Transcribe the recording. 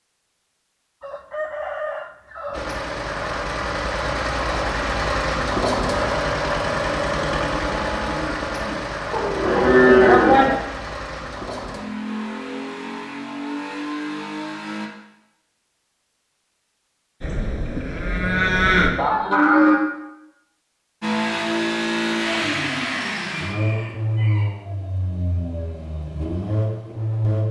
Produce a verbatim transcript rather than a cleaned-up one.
(no speech)